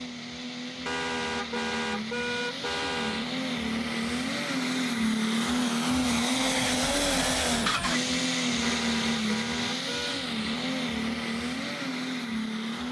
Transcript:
(no speech)